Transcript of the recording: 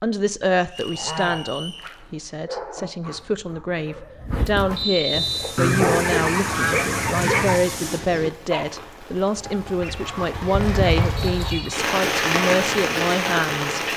Under this earth that we stand on, he said, setting his foot on the grave, down here, where you are now looking, lies buried with the buried dead, the last influence which might one day have gained you respite and mercy at my hands.